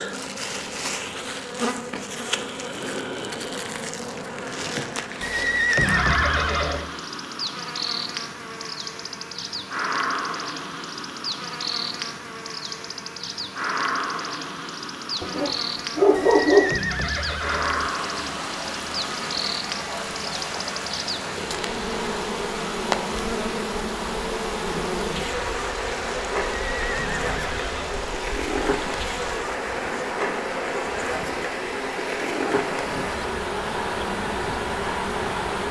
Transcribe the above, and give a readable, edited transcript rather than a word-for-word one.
(no speech)